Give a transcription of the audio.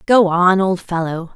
Go on, old fellow.